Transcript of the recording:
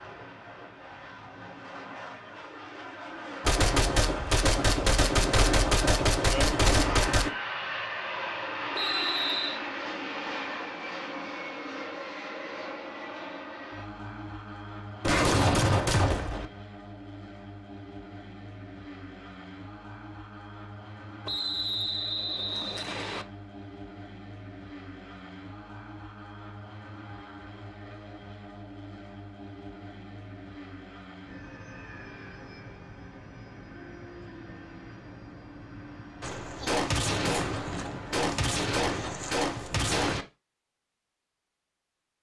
(no speech)